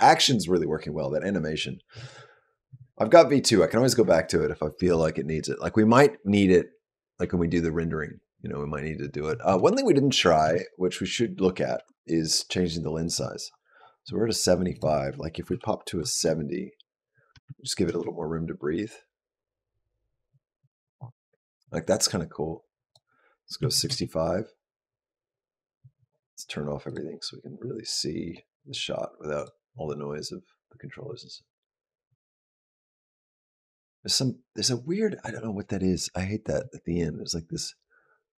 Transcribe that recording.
action's really working well, that animation. I've got V2. I can always go back to it if I feel like it needs it. Like we might need it, like when we do the rendering, you know, we might need to do it. One thing we didn't try, which we should look at, is changing the lens size. So we're at a 75. Like if we pop to a 70, just give it a little more room to breathe. Like that's kind of cool. Let's go 65. Let's turn off everything so we can really see the shot without all the noise of the controllers. There's a weird, I don't know what that is. I hate that at the end. There's like this